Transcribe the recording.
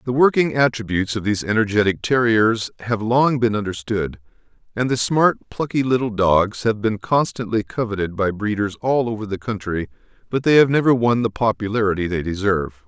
The working attributes of these energetic terriers have long been understood, and the smart, plucky little dogs have been constantly coveted by breeders all over the country, but they have never won the popularity they deserve.